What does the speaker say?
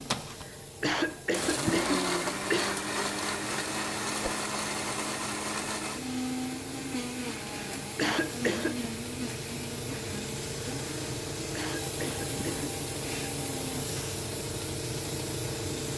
(no speech)